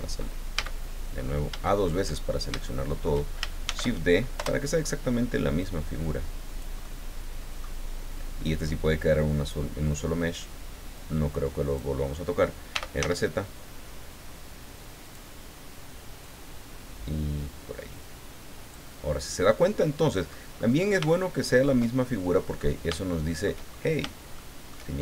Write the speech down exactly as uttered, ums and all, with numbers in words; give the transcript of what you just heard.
De nuevo, A dos veces para seleccionarlo todo. Shift D para que sea exactamente la misma figura. Y este sí puede quedar en, una sol, en un solo mesh. No creo que lo volvamos a tocar. R Z. Y por ahí. Ahora, si se da cuenta, entonces, también es bueno que sea la misma figura porque eso nos dice, hey,